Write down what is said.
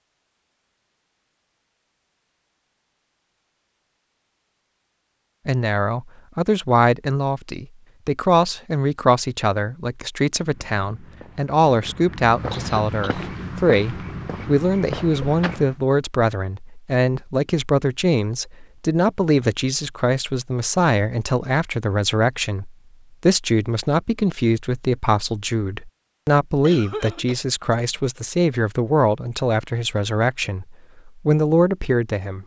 and narrow, others wide and lofty. They cross and recross each other like the streets of a town, and all are scooped out to solid earth. 3. We learn that he was one of the Lord's brethren, and, like his brother James, did not believe that Jesus Christ was the Messiah until after the resurrection. This Jude must not be confused with the Apostle Jude. He did not believe that Jesus Christ was the Savior of the world until after his resurrection, when the Lord appeared to him.